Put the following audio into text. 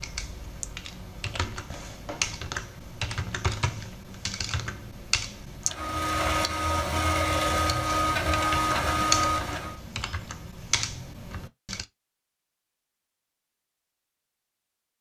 (no speech)